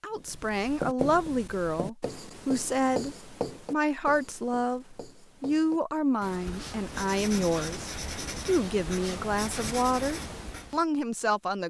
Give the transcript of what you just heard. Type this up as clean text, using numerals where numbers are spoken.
out sprang a lovely girl who said, "My heart's love, you are mine and I am yours. You give me a glass of water," flung himself on the